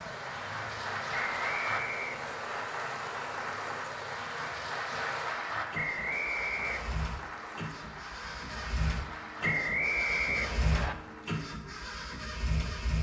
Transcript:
(no speech)